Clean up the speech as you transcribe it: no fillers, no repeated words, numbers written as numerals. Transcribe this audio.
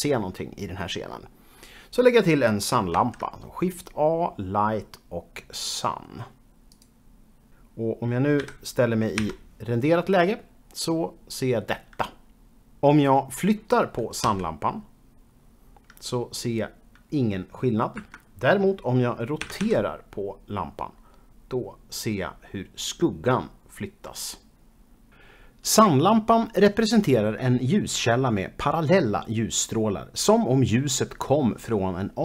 se någonting i den här scenen. Så lägger jag till en Sun-lampa. Shift A, Light och Sun. Och om jag nu ställer mig i renderat läge så ser jag detta. Om jag flyttar på Sun-lampan så ser jag ingen skillnad. Däremot om jag roterar på lampan då ser jag hur skuggan flyttas. Sun-lampan representerar en ljuskälla med parallella ljusstrålar, som om ljuset kom från en